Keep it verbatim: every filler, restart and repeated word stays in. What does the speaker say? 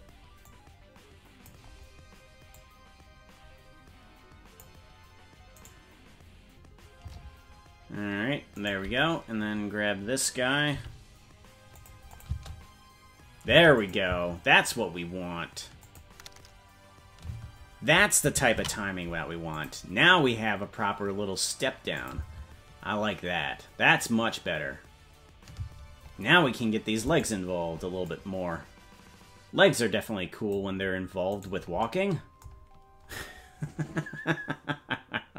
Alright, there we go. And then grab this guy. There we go. That's what we want. That's the type of timing that we want. Now we have a proper little step down. I like that. That's much better. Now we can get these legs involved a little bit more. Legs are definitely cool when they're involved with walking.